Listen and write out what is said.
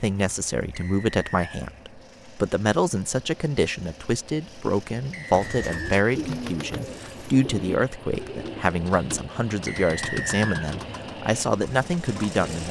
anything necessary to move it at my hand. But the metal's in such a condition of twisted, broken, vaulted, and buried confusion due to the earthquake that, having run some hundreds of yards to examine them, I saw that nothing could be done in